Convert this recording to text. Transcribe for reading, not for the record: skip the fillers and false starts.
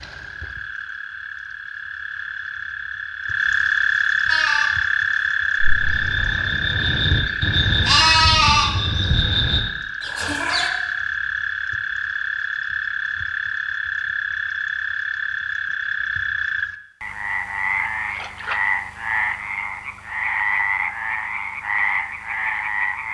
(no speech)